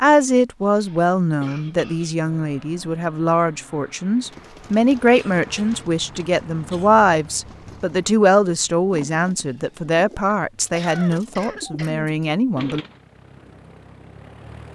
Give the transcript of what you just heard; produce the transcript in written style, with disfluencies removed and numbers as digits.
As it was well known that these young ladies would have large fortunes, many great merchants wished to get them for wives, but the two eldest always answered that for their parts they had no thoughts of marrying anyone